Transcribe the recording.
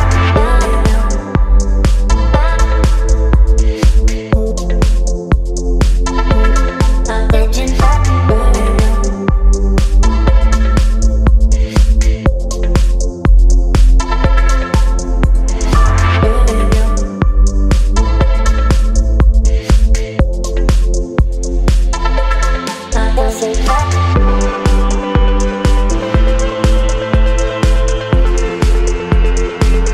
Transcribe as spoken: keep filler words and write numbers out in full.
(no speech)